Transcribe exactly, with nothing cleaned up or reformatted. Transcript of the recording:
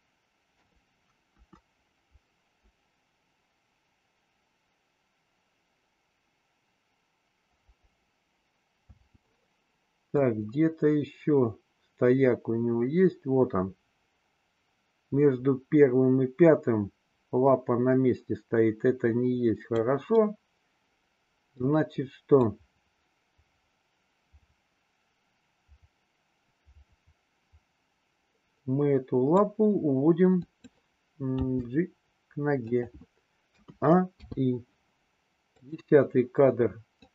Так, где-то еще стояк у него есть. Вот он. Между первым и пятым лапа на месте стоит. Это не есть хорошо. Значит, что? Мы эту лапу уводим к ноге. А и десятый кадр